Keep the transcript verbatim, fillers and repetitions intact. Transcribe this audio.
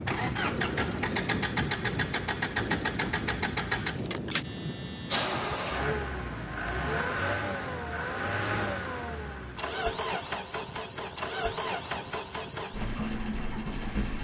(no speech)